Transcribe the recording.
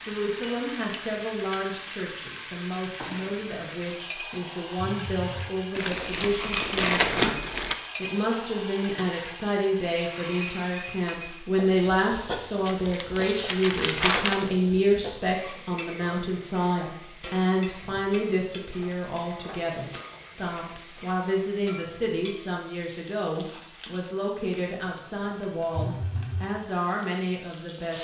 Jerusalem has several large churches, the most noted of which is the one built over the traditional cross. It must have been an exciting day for the entire camp when they last saw their great leader become a mere speck on the mountainside and finally disappear altogether. Stopped while visiting the city some years ago was located outside the wall, as are many of the best